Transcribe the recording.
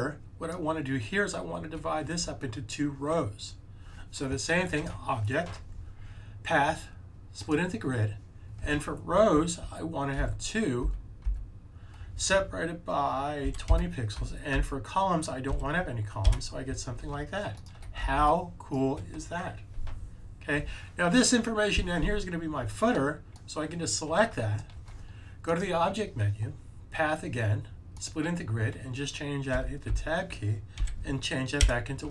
What I want to do here is I want to divide this up into 2 rows. So the same thing, object, path, split into grid, and for rows I want to have 2 separated by 20 pixels, and for columns I don't want to have any columns, so I get something like that. How cool is that? Okay, now this information down here is going to be my footer, so I can just select that, go to the object menu, path again, split into grid, and just change that, hit the tab key, and change that back into